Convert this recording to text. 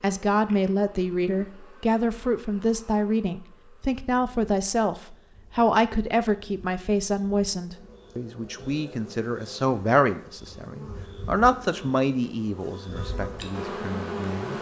As God may let thee, reader, gather fruit from this thy reading, think now for thyself how I could ever keep my face unmoistened. Which we consider as so very necessary are not such mighty evils in respect to these primitive men.